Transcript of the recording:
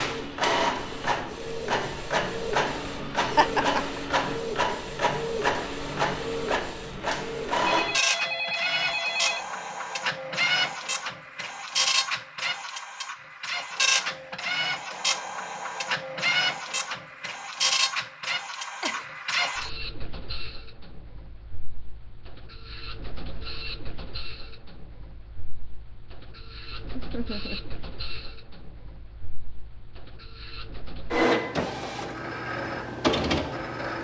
(no speech)